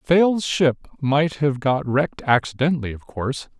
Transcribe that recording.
Thales' ship might have got wrecked accidentally, of course,